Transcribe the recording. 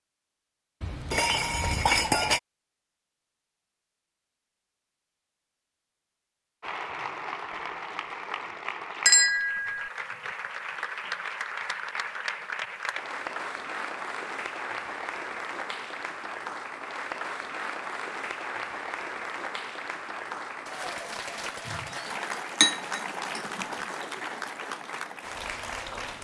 (no speech)